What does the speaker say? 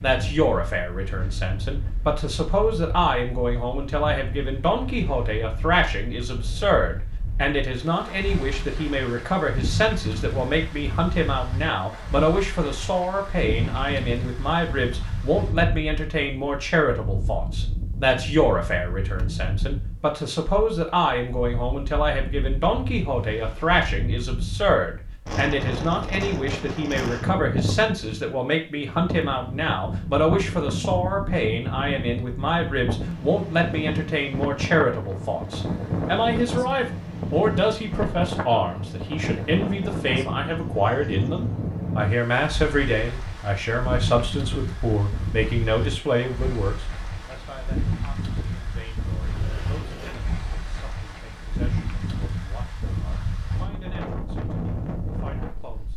"That's your affair," returned Samson. "But to suppose that I am going home until I have given Don Quixote a thrashing is absurd, and it is not any wish that he may recover his senses that will make me hunt him out now, but a wish for the sore pain I am in with my ribs won't let me entertain more charitable thoughts." "That's your affair," returned Samson. "But to suppose that I am going home until I have given Don Quixote a thrashing is absurd, and it is not any wish that he may recover his senses that will make me hunt him out now, but a wish for the sore pain I am in with my ribs won't let me entertain more charitable thoughts. Am I his rival, or does he profess arms that he should envy the fame I have acquired in them? I hear mass every day, I share my substance with the poor, making no display of good works. Find an entrance into me, find her clothes.